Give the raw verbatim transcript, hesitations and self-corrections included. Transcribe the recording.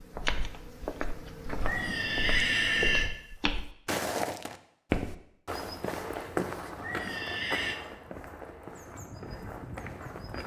(no speech)